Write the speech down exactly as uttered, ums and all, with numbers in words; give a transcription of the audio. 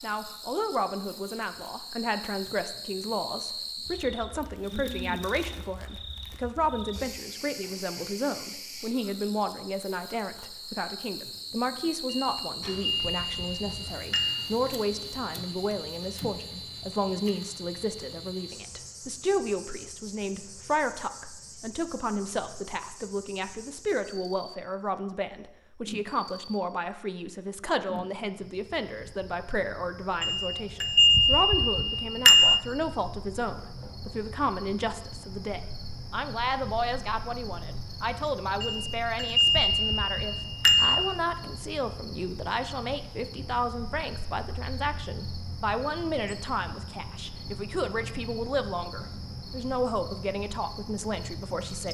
Now, although Robin Hood was an outlaw and had transgressed the king's laws, Richard held something approaching admiration for him, because Robin's adventures greatly resembled his own, when he had been wandering as a knight-errant without a kingdom. The Marquis was not one to weep when action was necessary, nor to waste time in bewailing a misfortune, as long as means still existed of relieving it. This jovial priest was named Friar Tuck, and took upon himself the task of looking after the spiritual welfare of Robin's band, which he accomplished more by a free use of his cudgel on the heads of the offenders than by prayer or divine exhortation. Robin Hood became an outlaw through no fault of his own, but through the common injustice of the day. I'm glad the boy has got what he wanted. I told him I wouldn't spare any expense in the matter if... I will not conceal from you that I shall make fifty thousand francs by the transaction. By one minute at a time with cash. If we could, rich people would live longer. There's no hope of getting a talk with Miss Lantry before she sails.